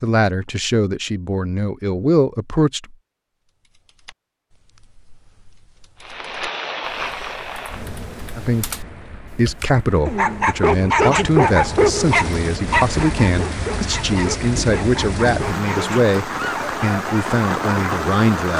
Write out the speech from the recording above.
The latter, to show that she bore no ill will, approached his capital, which a man ought to invest as sensibly as he possibly can. This cheese, inside which a rat had made his way, and we found only the rind left.